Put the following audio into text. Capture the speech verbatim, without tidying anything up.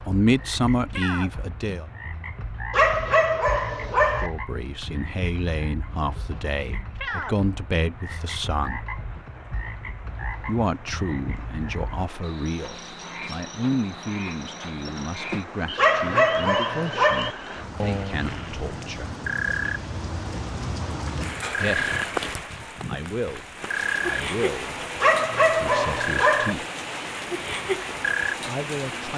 On Midsummer Eve, Adele. Strawberries in Hay Lane half the day, had gone to bed with the sun. You are true and your offer real. My only feelings to you must be gratitude and devotion. They cannot torture. Yes, I will. I will. He sets his teeth. I will